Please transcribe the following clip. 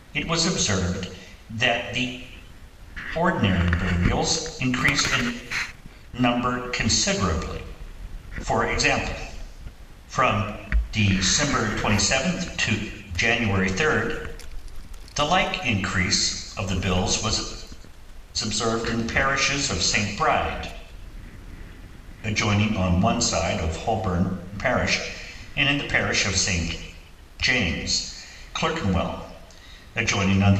It was observed that the ordinary burials increased in number considerably. For example, from December 27th to January 3rd, the like increase of the bills was observed in the parishes of St. Bride, adjoining on one side of Holborn Parish, and in the parish of St. James, Clerkenwell, adjoining on